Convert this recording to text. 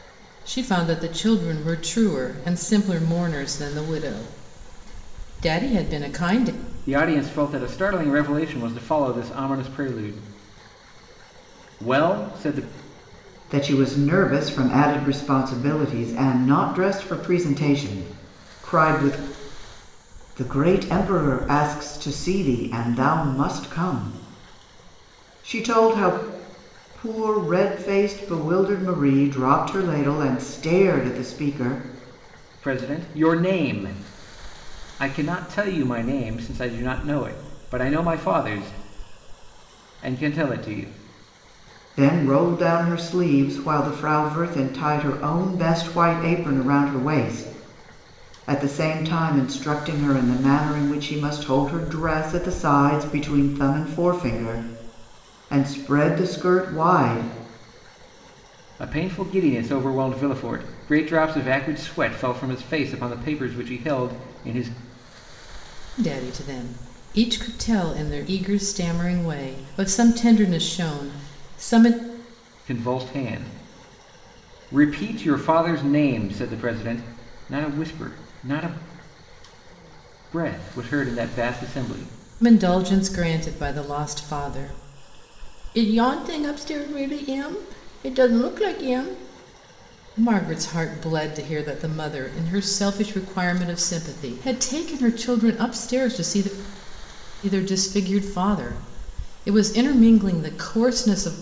She found that the children were truer and simpler mourners than the widow. Daddy had been a kind... The audience felt that a startling revelation was to follow this ominous prelude. Well, said the... That she was nervous from added responsibilities and not dressed for presentation, cried with... The great emperor asks to see thee, and thou must come. She told how poor, red-faced, bewildered Marie dropped her ladle and stared at the speaker. President, your name. I cannot tell you my name since I do not know it, but I know my father's, and can tell it to you. Then rolled down her sleeves while the Frau Wirthin tied her own best white apron around her waist, at the same time instructing her in the manner in which she must hold her dress at the sides between thumb and forefinger, and spread the skirt wide. A painful giddiness overwhelmed Villefort. Great drops of acrid sweat fell from his face upon the papers which he held in his... Daddy to them. Each could tell in their eager, stammering way, but some tenderness shown, some convulsed hand. Repeat your father's name, said the President. Not a whisper, not a breath was heard in that vast assembly. Indulgence granted by the lost father. Is yon thing upstairs really him? It doesn't look like him. Margaret's heart bled to hear that the mother, in her selfish requirement of sympathy, had taken her children upstairs to see their disfigured father. It was intermingling the coarseness of